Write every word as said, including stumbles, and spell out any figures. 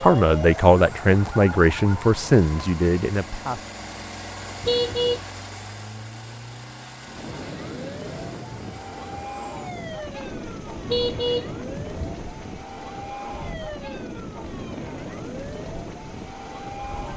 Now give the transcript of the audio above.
Karma, they call that transmigration for sins you did in a past.